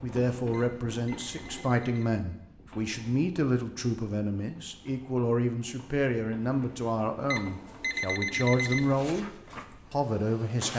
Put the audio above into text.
We therefore represent 6 fighting men. If we should meet a little troop of enemies, equal or even superior in number to our own, shall we charge them, Raoul? Hovered over his